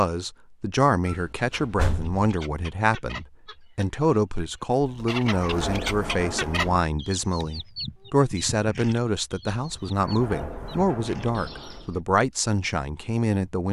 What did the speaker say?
The jar made her catch her breath and wonder what had happened, and Toto put his cold little nose into her face and whined dismally. Dorothy sat up and noticed that the house was not moving, nor was it dark, for the bright sunshine came in at the window